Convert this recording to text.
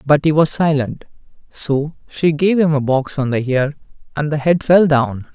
but he was silent. So she gave him a box on the ear and the head fell down.